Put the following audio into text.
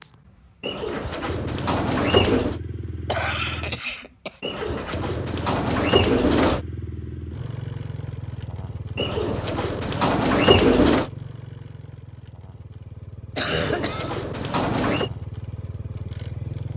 (no speech)